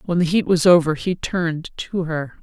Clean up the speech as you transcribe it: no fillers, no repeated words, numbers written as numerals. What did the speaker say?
When the heat was over, he turned to her.